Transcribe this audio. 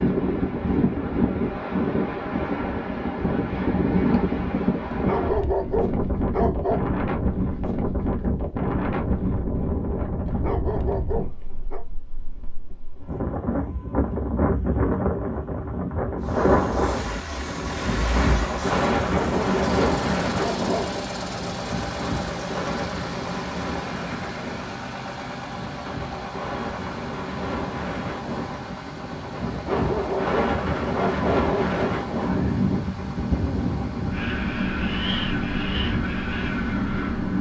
(no speech)